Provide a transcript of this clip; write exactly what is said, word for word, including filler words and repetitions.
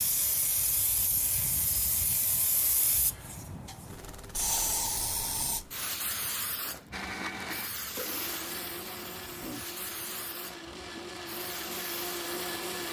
(no speech)